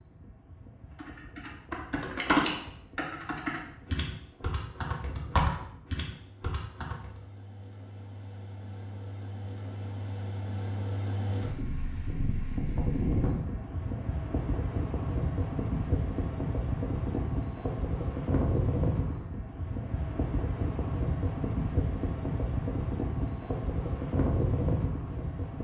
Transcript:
(no speech)